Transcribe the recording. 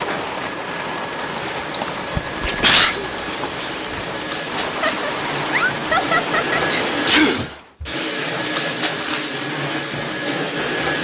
(no speech)